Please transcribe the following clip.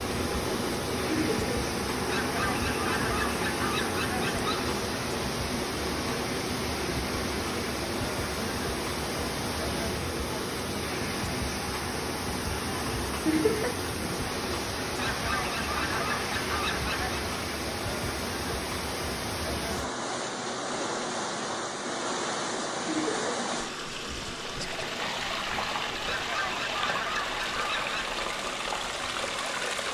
(no speech)